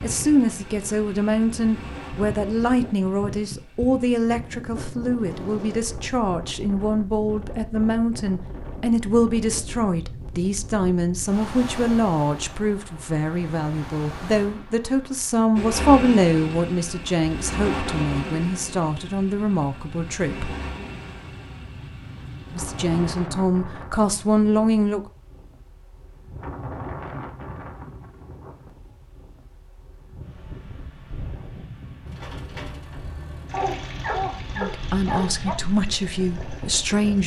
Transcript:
As soon as it gets over the mountain where that lightning rod is, all the electrical fluid will be discharged in one bolt at the mountain, and it will be destroyed. These diamonds, some of which were large, proved very valuable, though the total sum was far below what Mr. Jenks hoped to make when he started on the remarkable trip. Mr. Jenks and Tom cast one longing look. I'm asking too much of you, a stranger.